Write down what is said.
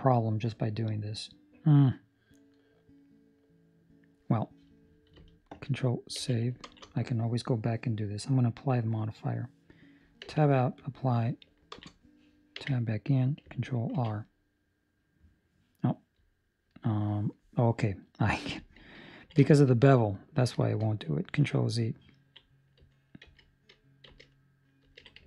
problem just by doing this. Well, Control Save. I can always go back and do this. I'm going to apply the modifier. Tab out, apply, tab back in, Control R. Oh, okay. Because of the bevel, that's why I won't do it. Control Z.